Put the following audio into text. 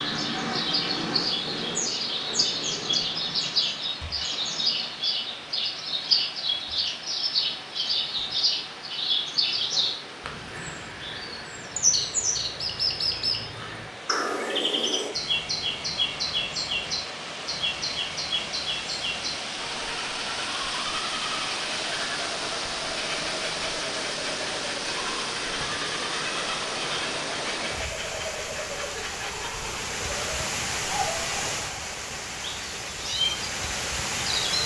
(no speech)